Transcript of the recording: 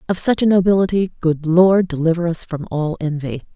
Of such a nobility, good Lord, deliver us from all envy.